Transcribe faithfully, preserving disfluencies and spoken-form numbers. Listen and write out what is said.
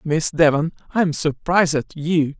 Miss Devon, I'm surprised at you.